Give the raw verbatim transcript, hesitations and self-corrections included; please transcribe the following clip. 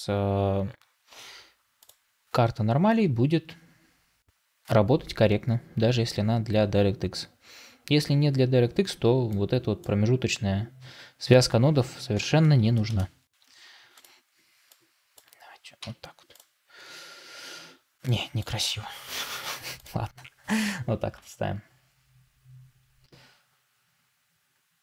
карта нормалей будет работать корректно, даже если она для DirectX. Если не для DirectX, то вот эта вот промежуточная связка нодов совершенно не нужна. Давайте вот так вот. Не, некрасиво. Ладно, вот так вот ставим.